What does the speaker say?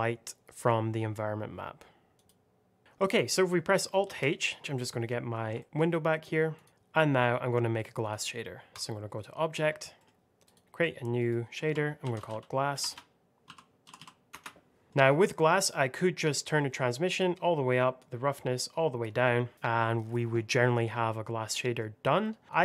light from the environment map. Okay, so if we press Alt-H, I'm just going to get my window back here, and now I'm going to make a glass shader. So I'm going to go to Object, create a new shader, I'm going to call it Glass. Now with glass, I could just turn the transmission all the way up, the roughness all the way down, and we would generally have a glass shader done.